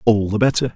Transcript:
all the better.